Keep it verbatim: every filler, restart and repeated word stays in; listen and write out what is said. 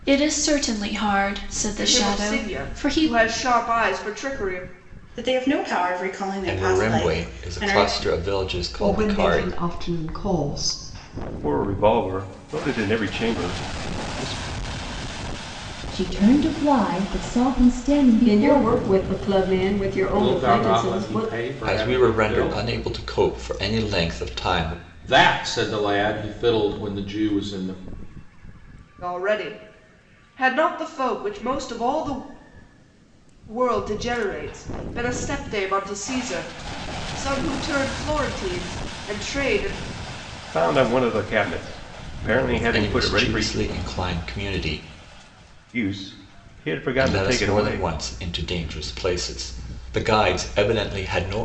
"It is certainly hard," said the shadow, for he who has sharp eyes for trickery. That they have no power of recalling their past life. And Rimwe is a cluster of villages called Hikari. Often calls for a revolver, loaded in every chamber. She turned to fly, but saw him standing before her. In your work with the clubman, with your own acquaintances, what... As we were rendered unable to cope for any length of time. That, said the lad, who fiddled when the Jew was in the... Already. Had not the folk which most of all the world degenerates been a stepdame unto Caesar, some who turned Florentines and trade and... Found on one of the cabinets. Apparently having put it ready for inclined community. Use. He had forgotten to take it away. Led us more than once into dangerous places. The guides evidently had no